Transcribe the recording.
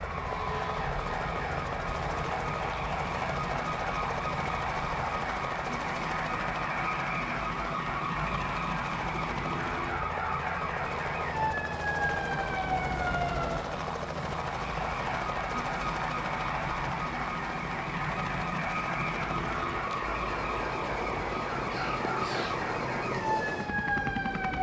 (no speech)